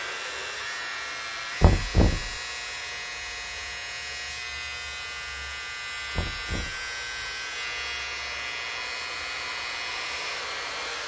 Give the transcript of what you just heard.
(no speech)